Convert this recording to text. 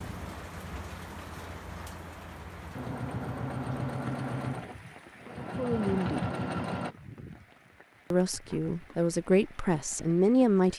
Rescue, there was a great press and many a mighty